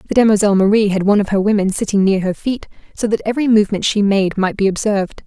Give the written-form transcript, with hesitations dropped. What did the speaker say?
The Demoiselle Marie had one of her women sitting near her feet, so that every movement she made might be observed.